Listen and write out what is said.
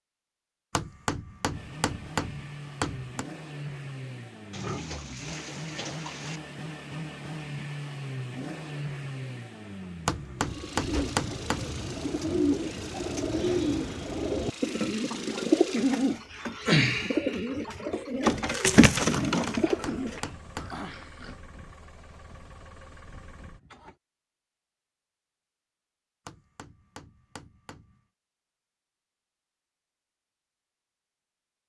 (no speech)